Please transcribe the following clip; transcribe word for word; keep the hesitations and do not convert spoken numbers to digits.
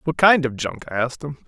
what kind of junk? I asked him.